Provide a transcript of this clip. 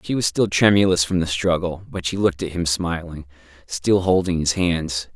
He was still tremulous from the struggle, but she looked at him smiling, still holding his hands.